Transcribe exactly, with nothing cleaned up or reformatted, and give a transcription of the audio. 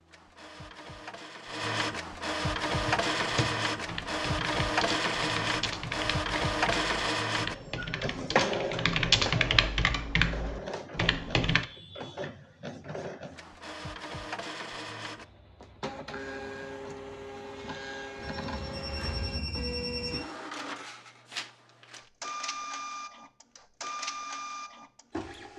(no speech)